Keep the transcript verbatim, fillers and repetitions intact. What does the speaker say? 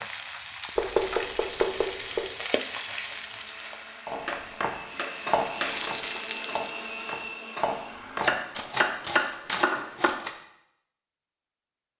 (no speech)